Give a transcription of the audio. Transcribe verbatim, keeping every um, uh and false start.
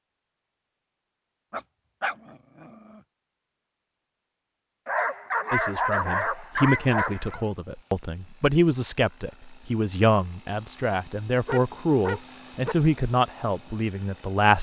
Places from him. He mechanically took hold of it. But he was a skeptic. He was young, abstract, and therefore cruel, and so he could not help believing that the last